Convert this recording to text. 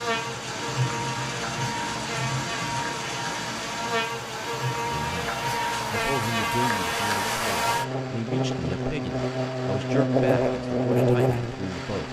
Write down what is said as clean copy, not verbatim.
He reached the opinion I was jerked back against the watertight crew boat.